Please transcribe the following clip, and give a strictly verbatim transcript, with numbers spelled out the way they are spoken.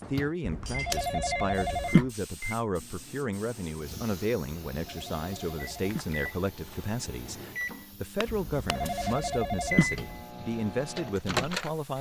Theory and practice conspire to prove that the power of procuring revenue is unavailing when exercised over the states and their collective capacities. The federal government must of necessity be invested with an unqualified